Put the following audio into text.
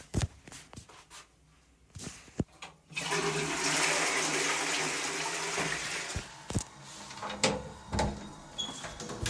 (no speech)